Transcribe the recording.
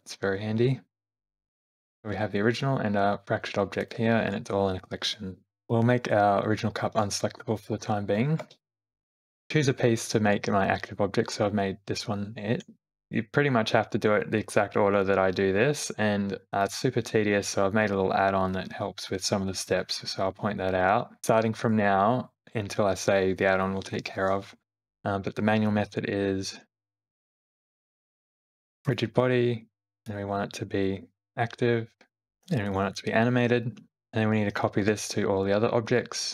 It's very handy. We have the original and our fractured object here, and it's all in a collection. We'll make our original cup unselectable for the time being. Choose a piece to make my active object, so I've made this one it. You pretty much have to do it the exact order that I do this, and it's super tedious, so I've made a little add-on that helps with some of the steps, so I'll point that out. Starting from now until I say the add-on will take care of. But the manual method is rigid body, and we want it to be active, and we want it to be animated, and then we need to copy this to all the other objects.